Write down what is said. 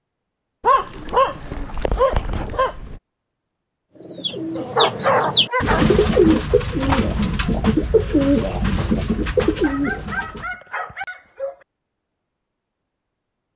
(no speech)